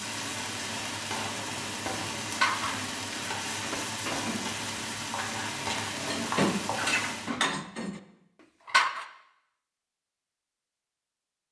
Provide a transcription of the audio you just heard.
(no speech)